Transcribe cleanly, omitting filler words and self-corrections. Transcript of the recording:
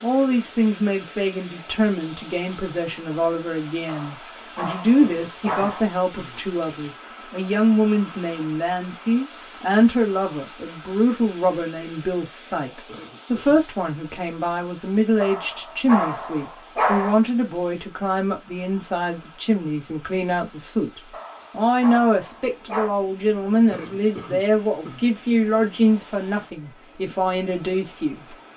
All these things made Fagin determined to gain possession of Oliver again, and to do this he got the help of 2 others, a young woman named Nancy and her lover, a brutal robber named Bill Sykes. The first one who came by was a middle-aged chimney sweep who wanted a boy to climb up the insides of chimneys and clean out the soot. "I know a spectable old gentleman as lives there what'll give you lodgings for nothing if I introduce you."